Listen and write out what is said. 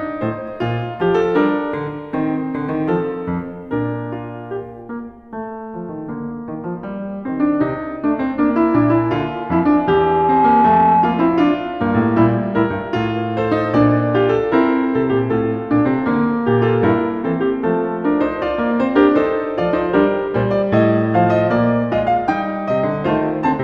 (no speech)